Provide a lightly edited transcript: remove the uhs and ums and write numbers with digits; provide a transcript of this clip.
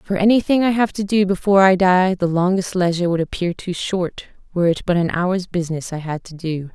For anything I have to do before I die, the longest leisure would appear too short, were it but an hour's business I had to do.